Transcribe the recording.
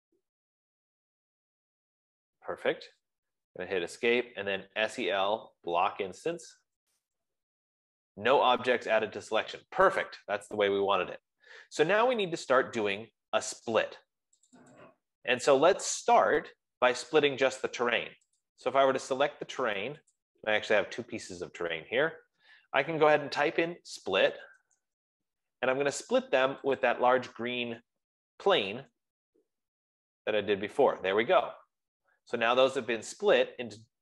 Perfect. I'm gonna hit escape and then SEL, block instance. No objects added to selection. Perfect, that's the way we wanted it. So now we need to start doing a split. And so let's start by splitting just the terrain. So if I were to select the terrain, I actually have two pieces of terrain here. I can go ahead and type in split, and I'm gonna split them with that large green plane that I did before. There we go. So now those have been split into